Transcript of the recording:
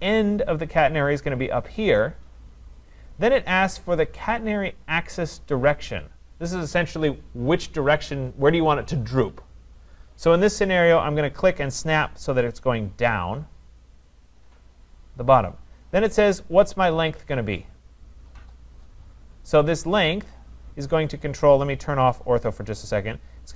end of the catenary is going to be up here. Then it asks for the catenary axis direction. This is essentially which direction, where do you want it to droop? So in this scenario, I'm going to click and snap so that it's going down the bottom. Then it says, what's my length going to be? So this length is going to control, let me turn off ortho for just a second.